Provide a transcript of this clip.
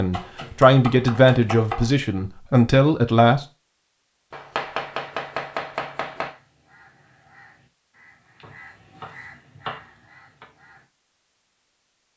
trying to get advantage of position, until at last...